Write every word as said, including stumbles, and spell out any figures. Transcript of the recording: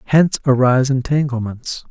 Hence arise entanglements.